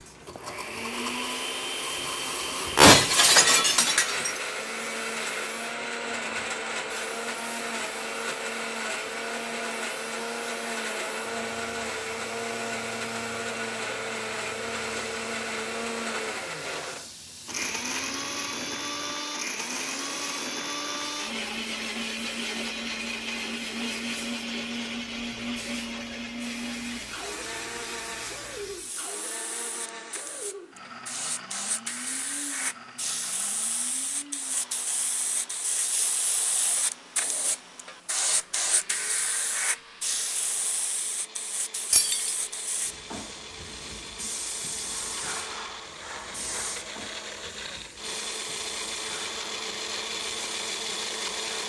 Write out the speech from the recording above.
(no speech)